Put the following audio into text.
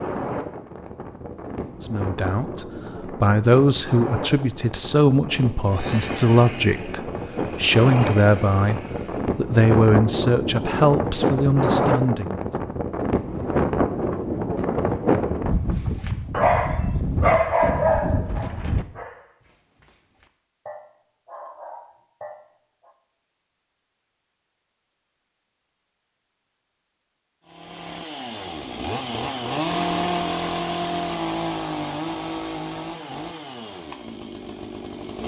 No doubt, by those who attributed so much importance to logic, showing thereby that they were in search of helps for the understanding.